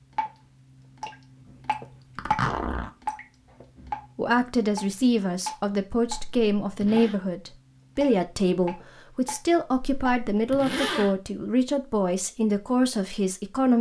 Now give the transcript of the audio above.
who acted as receivers of the poached game of the neighborhood billiard table, which still occupied the middle of the court till Richard Boyce, in the course of his economy